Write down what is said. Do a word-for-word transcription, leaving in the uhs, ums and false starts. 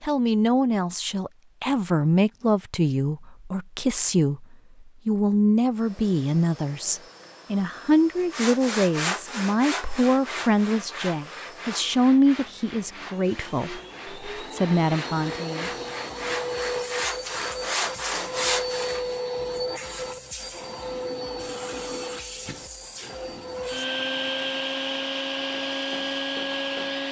Tell me no one else shall ever make love to you or kiss you. You will never be another's." In a hundred little ways my poor friendless Jack has shown me that he is grateful," said Madame Fontaine.